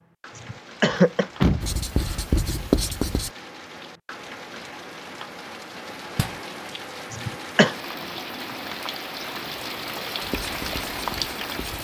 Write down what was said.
(no speech)